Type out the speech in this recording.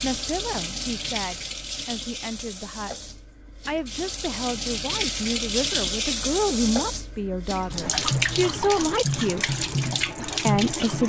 "Nasilla," he said, as he entered the hut, "I have just beheld your wife near the river with a girl who must be your daughter, she is so like you." And as soon